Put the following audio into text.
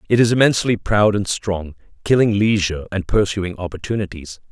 It is immensely proud and strong, killing leisure and pursuing opportunities.